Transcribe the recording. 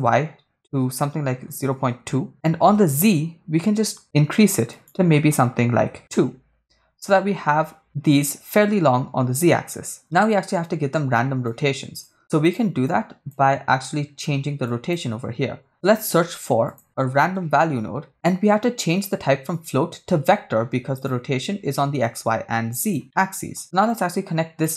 y to something like 0.2. And on the z, we can just increase it to maybe something like 2, so that we have these fairly long on the z-axis. Now we actually have to give them random rotations. So we can do that by actually changing the rotation over here. Let's search for a random value node, and we have to change the type from float to vector because the rotation is on the xy and z axes. Now let's actually connect this